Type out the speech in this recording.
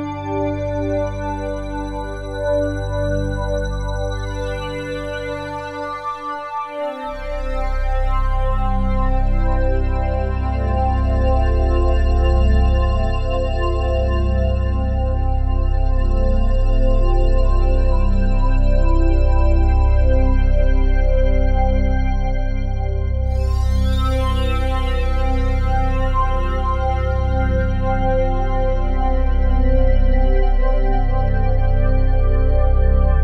(no speech)